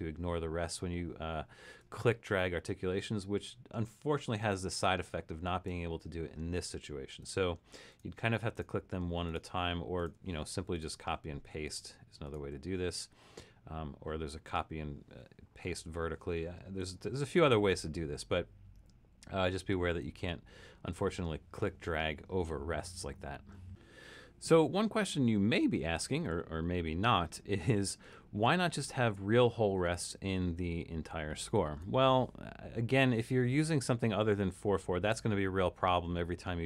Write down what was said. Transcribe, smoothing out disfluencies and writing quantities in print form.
to ignore the rest when you click drag articulations, which unfortunately has the side effect of not being able to do it in this situation. So you'd kind of have to click them one at a time, or simply just copy and paste is another way to do this. Or there's a copy and paste vertically. There's a few other ways to do this, but just be aware that you can't, unfortunately, click drag over rests like that. So one question you may be asking, or maybe not, is why not just have real whole rests in the entire score? Well, again, if you're using something other than 4/4, that's going to be a real problem every time you